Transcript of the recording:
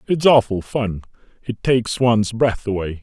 It's awful fun. It takes one's breath away.